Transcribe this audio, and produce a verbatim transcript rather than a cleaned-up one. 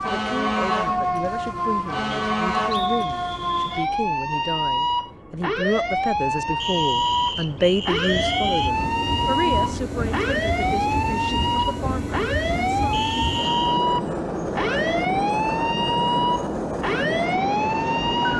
To the king ordered that whoever should bring him the most beautiful ring should be king when he died, and he blew up the feathers as before, and bade the youths follow them. Maria superintended the distribution of the farm land and some.